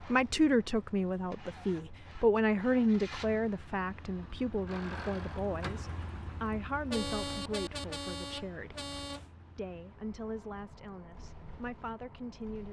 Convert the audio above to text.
My tutor took me without the fee, but when I heard him declare the fact in the pupil room before the boys, I hardly felt grateful for the charity. Day until his last illness, my father continued